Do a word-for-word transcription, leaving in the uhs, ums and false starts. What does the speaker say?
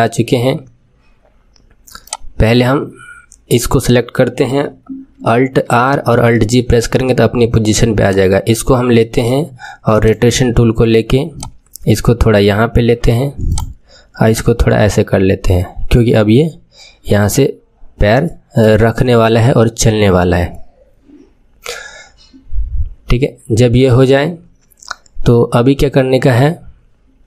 आ चुके हैं। पहले हम इसको सिलेक्ट करते हैं, अल्ट आर और अल्ट जी प्रेस करेंगे तो अपनी पोजीशन पे आ जाएगा। इसको हम लेते हैं और रोटेशन टूल को लेके इसको थोड़ा यहाँ पे लेते हैं और इसको थोड़ा ऐसे कर लेते हैं, क्योंकि अब ये यहाँ से पैर रखने वाला है और चलने वाला है। ठीक है, जब ये हो जाए तो अभी क्या करने का है,